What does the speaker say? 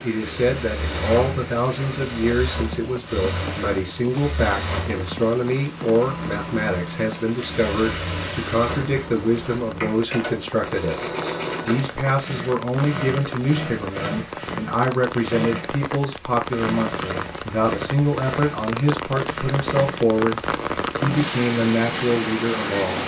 It is said that in all the thousands of years since it was built, not a single fact in astronomy or mathematics has been discovered to contradict the wisdom of those who constructed it. These passes were only given to newspapermen, and I represented People's Popular Monthly. Without a single effort on his part to put himself forward, he became the natural leader of all.